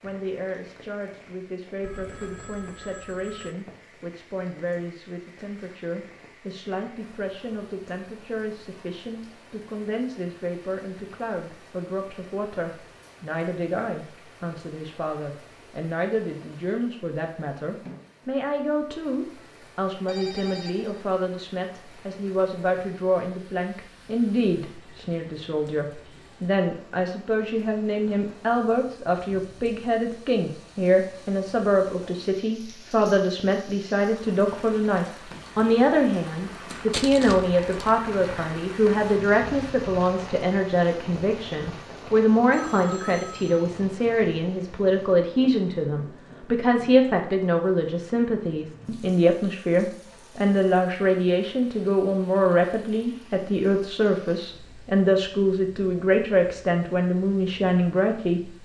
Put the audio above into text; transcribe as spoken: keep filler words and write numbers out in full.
When the air is charged with this vapor to the point of saturation, which point varies with the temperature, the slight depression of the temperature is sufficient to condense this vapor into cloud or drops of water. Neither did I, answered his father, and neither did the Germans for that matter. May I go too? asked Marie timidly of Father De Smet, as he was about to draw in the plank. Indeed, sneered the soldier. Then I suppose you have named him Albert after your pig-headed king. Here, in a suburb of the city, Father De Smet decided to dock for the night. On the other hand, the Piagnoni of the popular party, who had the directness that belongs to energetic conviction, were the more inclined to credit Tito with sincerity in his political adhesion to them, because he affected no religious sympathies. In the atmosphere, and the allows radiation to go on more rapidly at the Earth's surface, and thus cools it to a greater extent when the moon is shining brightly,